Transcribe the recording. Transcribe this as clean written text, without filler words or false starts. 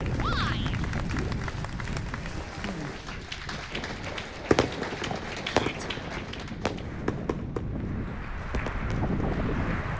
(no speech)